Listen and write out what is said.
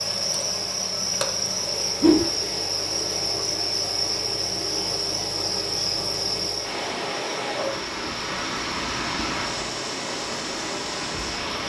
(no speech)